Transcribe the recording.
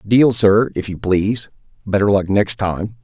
Deal, sir, if you please. Better luck next time.